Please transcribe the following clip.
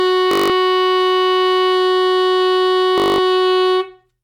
(no speech)